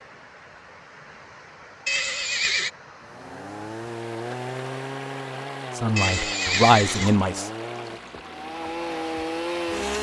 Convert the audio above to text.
Sunlight rising in my